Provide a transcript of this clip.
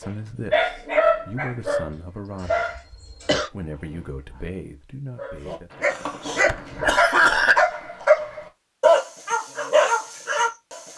Is this: you are the son of a Rani. Whenever you go to bathe, do not bathe at the